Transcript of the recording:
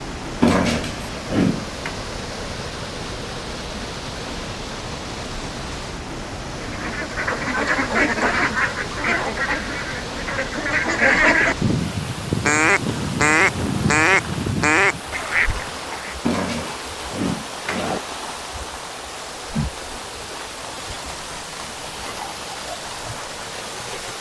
(no speech)